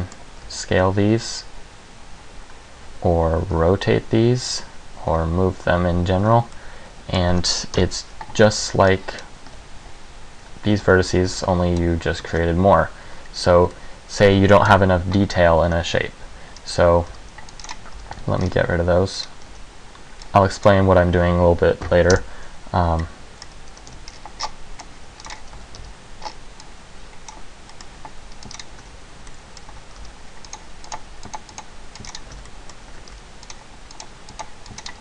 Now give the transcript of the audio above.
scale these, or rotate these, or move them in general, and it's just like these vertices, only you just created more. So say you don't have enough detail in a shape. So let me get rid of those. I'll explain what I'm doing a little bit later.